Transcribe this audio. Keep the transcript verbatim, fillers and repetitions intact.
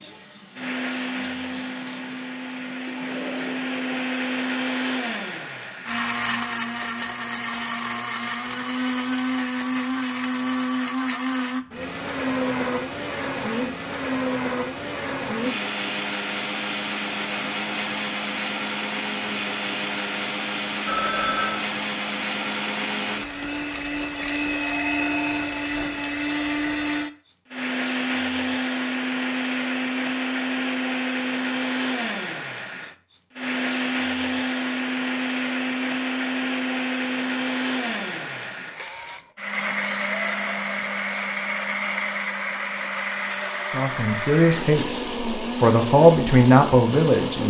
Fast and Furious Haste for the fall between Napo Village and